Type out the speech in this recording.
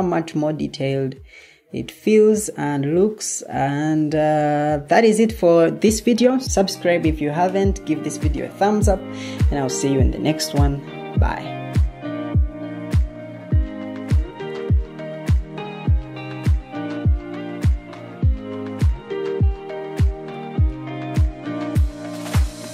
much more detailed it feels and looks. And that is it for this video. Subscribe if you haven't, give this video a thumbs up, and I'll see you in the next one. Bye.